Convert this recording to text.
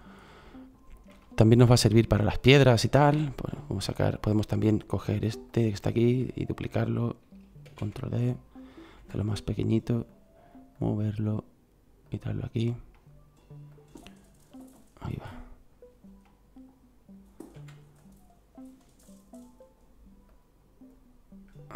También nos va a servir para las piedras y tal. Podemos también coger este que está aquí y duplicarlo. Control D, hacerlo más pequeñito, moverlo y traerlo aquí. Ahí va.